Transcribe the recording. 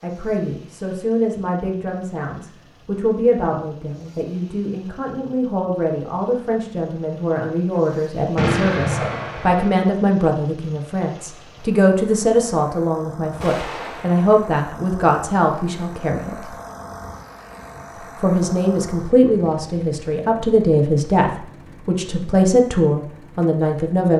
I pray you, so soon as my big drum sounds, which will be about midday, that you do incontinently hold ready all the French gentlemen who are under your orders at my service, by command of my brother the King of France, to go to the said assault along with my foot, and I hope that, with God's help, we shall carry it. For his name is completely lost to history up to the day of his death, which took place at Tours on the 9th of November,